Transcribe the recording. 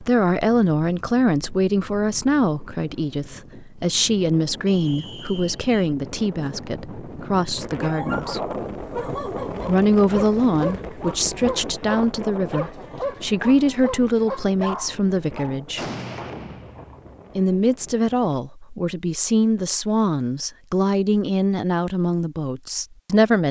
"There are Elinor and Clarence waiting for us now," cried Edith, as she and Miss Green, who was carrying the tea basket, crossed the gardens. Running over the lawn, which stretched down to the river, she greeted her two little playmates from the vicarage. In the midst of it all were to be seen the swans gliding in and out among the boats. Neverman